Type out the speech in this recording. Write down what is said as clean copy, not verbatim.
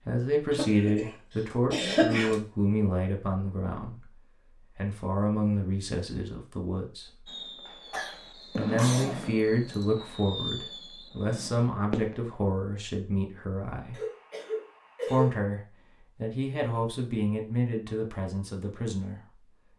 As they proceeded, the torch threw a gloomy light upon the ground, and far among the recesses of the woods. And Emily feared to look forward, lest some object of horror should meet her eye. Informed her that he had hopes of being admitted to the presence of the prisoner,